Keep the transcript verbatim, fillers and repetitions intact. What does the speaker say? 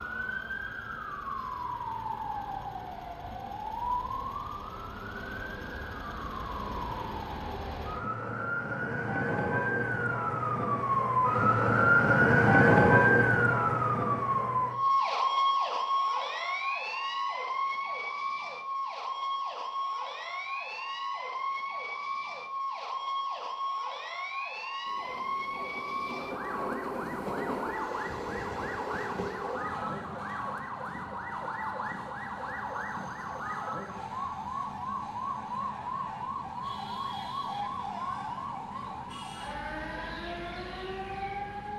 (no speech)